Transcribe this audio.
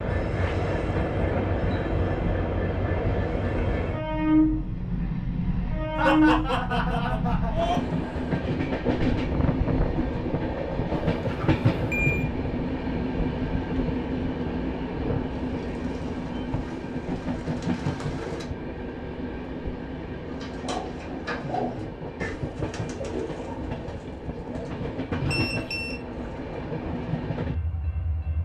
(no speech)